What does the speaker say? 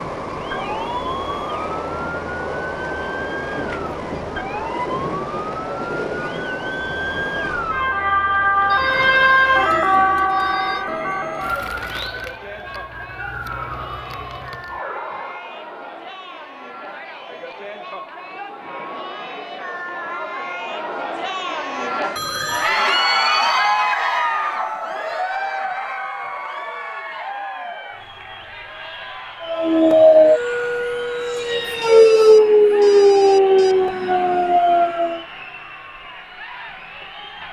(no speech)